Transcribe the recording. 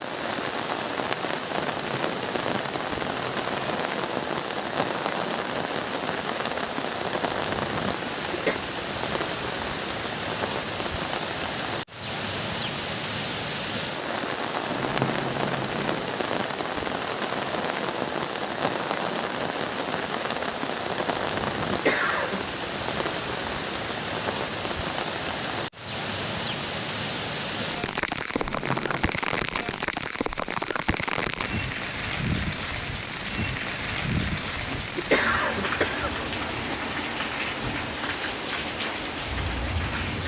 (no speech)